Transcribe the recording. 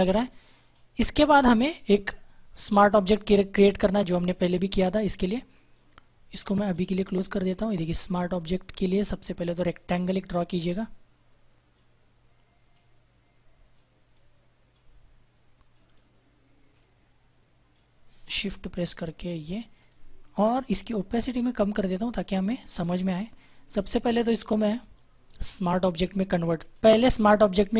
लग रहा है। इसके बाद हमें एक स्मार्ट ऑब्जेक्ट क्रिएट करना है जो हमने पहले भी किया था। इसके लिए इसको मैं अभी के लिए क्लोज कर देता हूँ। देखिए स्मार्ट ऑब्जेक्ट के लिए सबसे पहले तो रेक्टेंगल एक ड्रॉ कीजिएगा। शिफ्ट प्रेस करके ये, और इसकी ओपेसिटी में कम कर देता हूँ ताकि हमें समझ में आए। सबसे पहले तो इसको मैं स्मार्ट ऑब्जेक्ट में कन्वर्ट, पहले स्मार्ट ऑब्जेक्ट में